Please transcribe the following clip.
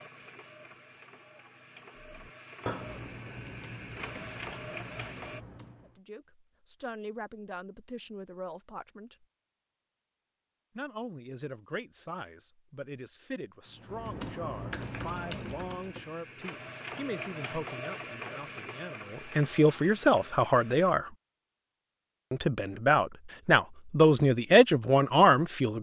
The Duke, sternly rapping down the petition with a roll of parchment. Not only is it of great size, but it is fitted with strong jaws and 5 long, sharp teeth. You may see them poking out from the mouth of the animal and feel for yourself how hard they are to bend about. Now, those near the edge of one arm feel